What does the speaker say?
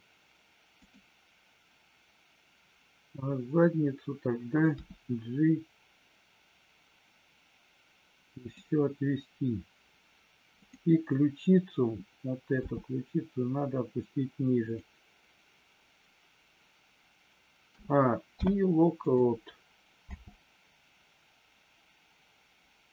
А задницу тогда G еще отвести. И ключицу, вот эту ключицу надо опустить ниже. И локаут.